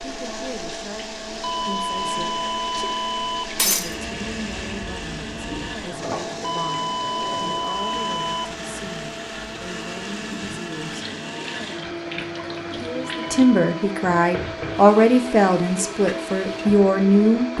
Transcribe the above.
Timber, he cried, already felled and split for your new